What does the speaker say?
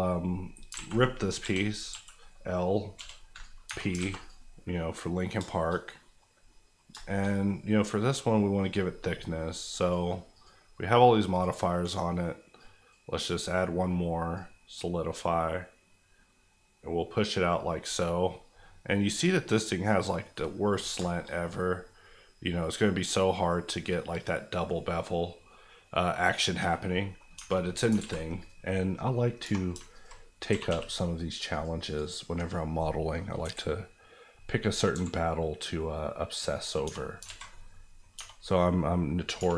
rip this piece, LP, for Linkin Park. And, for this one, we want to give it thickness. So we have all these modifiers on it. Let's just add one more, solidify, and we'll push it out like so. And you see that this thing has like the worst slant ever. It's going to be so hard to get like that double bevel action happening, but it's in the thing. And I like to take up some of these challenges whenever I'm modeling. I like to pick a certain battle to obsess over. So I'm notorious